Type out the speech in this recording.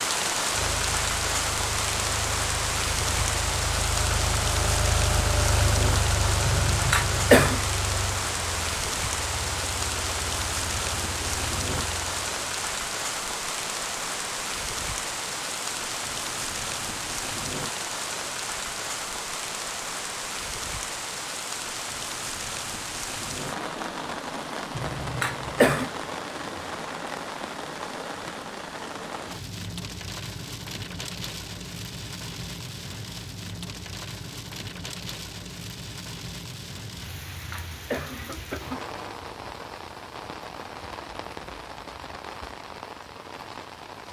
(no speech)